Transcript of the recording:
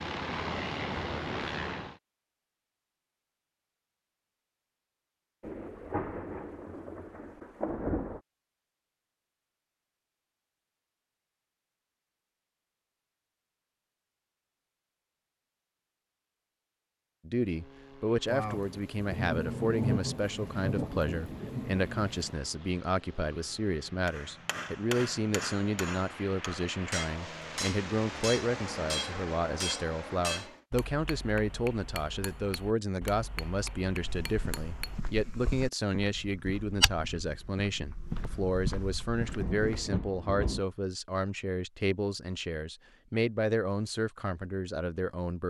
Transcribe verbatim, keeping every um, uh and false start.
duty, but which wow. afterwards became a habit, affording him a special kind of pleasure and a consciousness of being occupied with serious matters. It really seemed that Sonia did not feel her position trying, and had grown quite reconciled to her lot as a sterile flower. Though Countess Mary told Natasha that those words in the Gospel must be understood differently, yet looking at Sonia she agreed with Natasha's explanation. Floors, and was furnished with very simple hard sofas, armchairs, tables, and chairs, made by their own serf carpenters out of their own